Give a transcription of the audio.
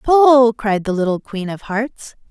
"Pull!" cried the little Queen of Hearts.